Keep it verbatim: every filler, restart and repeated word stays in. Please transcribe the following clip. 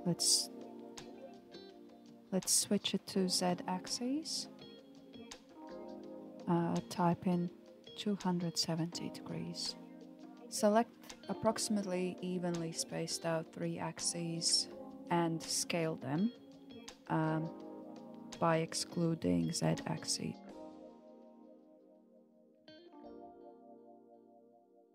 Let's let's switch it to z-axis. Uh, type in two hundred seventy degrees. Select approximately evenly spaced out three axes and scale them um, by excluding z-axis.